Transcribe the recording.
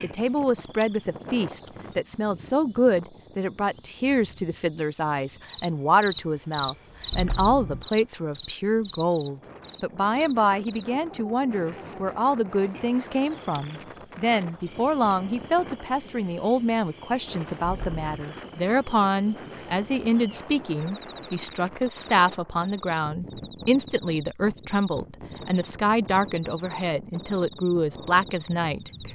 The table was spread with a feast that smelled so good that it brought tears to the fiddler's eyes and water to his mouth, and all the plates were of pure gold. But by and by he began to wonder where all the good things came from. Then, before long, he fell to pestering the old man with questions about the matter. Thereupon, as he ended speaking, he struck his staff upon the ground. Instantly the earth trembled, and the sky darkened overhead until it grew as black as night.